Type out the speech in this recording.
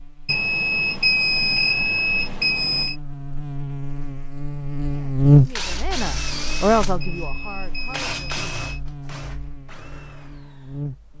Give me a banana, or else I'll give you a hard heart.